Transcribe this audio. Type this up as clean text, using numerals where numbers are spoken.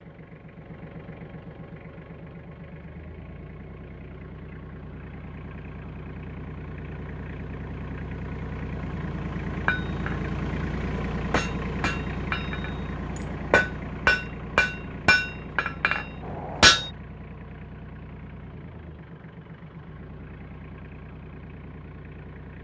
(no speech)